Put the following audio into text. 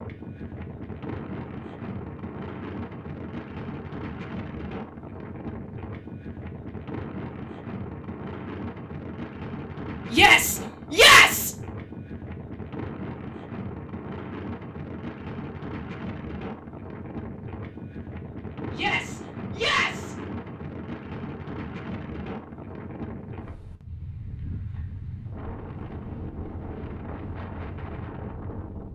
Yes! Yes! Yes! Yes!